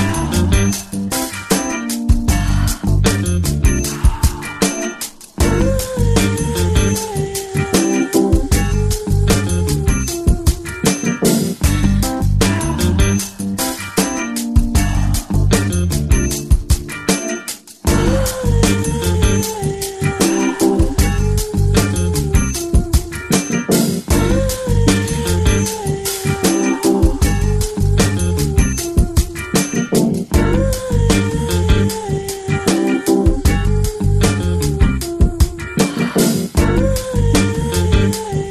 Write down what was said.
(no speech)